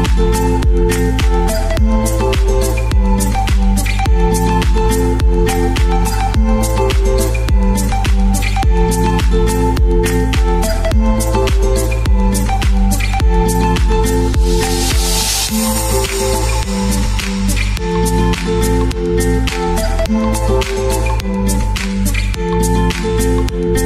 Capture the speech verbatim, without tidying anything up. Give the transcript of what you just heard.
(no speech)